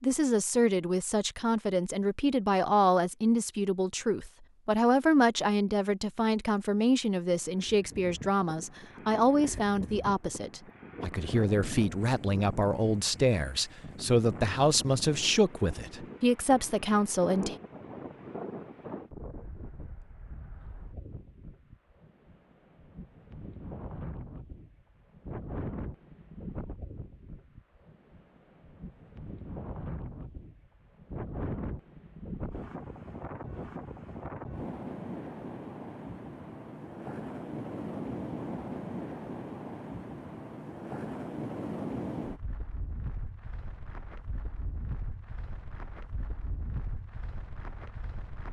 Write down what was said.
This is asserted with such confidence and repeated by all as indisputable truth. But however much I endeavored to find confirmation of this in Shakespeare's dramas, I always found the opposite. I could hear their feet rattling up our old stairs, so that the house must have shook with it. He accepts the counsel and